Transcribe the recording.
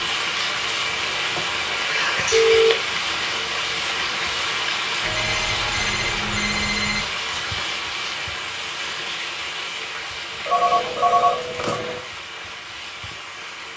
(no speech)